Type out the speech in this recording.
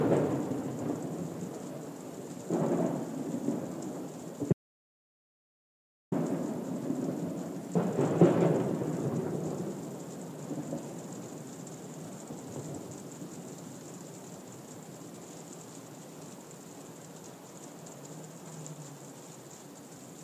(no speech)